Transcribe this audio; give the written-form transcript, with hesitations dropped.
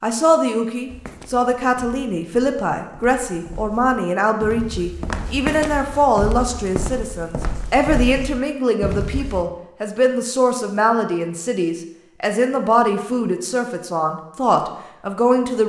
I saw the Uki, saw the Catalini, Filippi, Greci, Ormani, and Alberici, even in their fall illustrious citizens. Ever the intermingling of the people has been the source of malady in cities, as in the body food it surfeits on, thought of going to the